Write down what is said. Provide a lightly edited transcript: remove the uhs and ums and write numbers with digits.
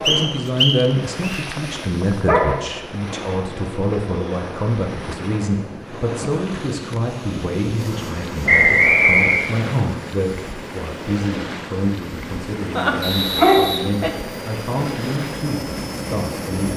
Intelligent design then is not to teach the method which each ought to follow for the right conduct of his reason, but solely to describe the way in which I can conduct my own. That while busy currently considering the values of the I found new tools to start a new